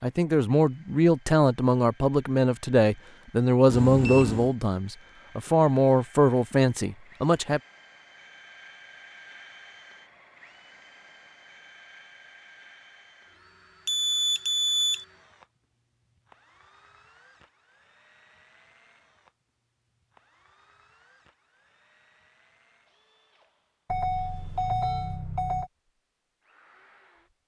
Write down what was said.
I think there's more real talent among our public men of today than there was among those of old times. A far more fertile fancy, a much happier...